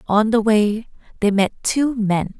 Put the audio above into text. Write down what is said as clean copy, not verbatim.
On the way, they met two men.